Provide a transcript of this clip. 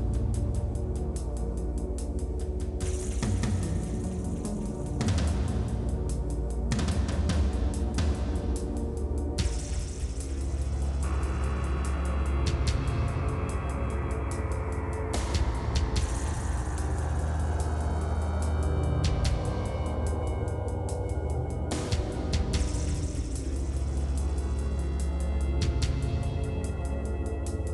(no speech)